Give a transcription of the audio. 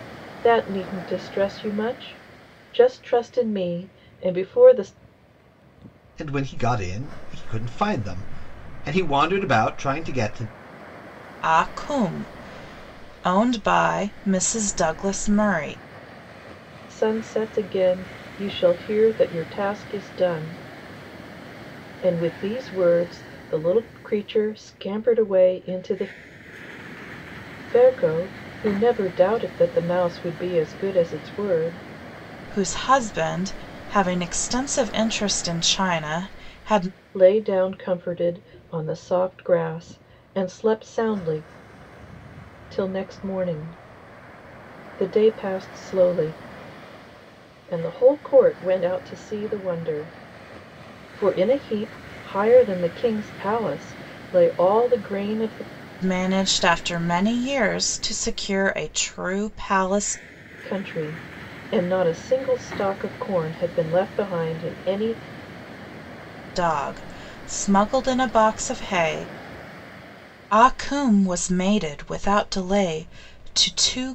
That needn't distress you much. Just trust in me, and before the... And when he got in, he couldn't find them, and he wandered about trying to get to... Combe, owned by Mrs. Douglas Murray. Sun sets again, you shall hear that your task is done. And with these words, the little creature scampered away into the... Ferko, who never doubted that the mouse would be as good as its word, whose husband, having extensive interest in China, had lay down comforted on the soft grass and slept soundly till next morning. The day passed slowly, and the whole court went out to see the wonder. For in a heap higher than the king's palace lay all the grain of the... Managed after many years to secure a true palace country, and not a single stalk of corn had been left behind in any... Dog, smuggled in a box of hay. Combe was mated without delay to 2